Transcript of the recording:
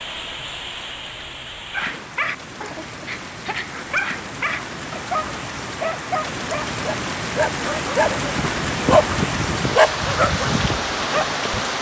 (no speech)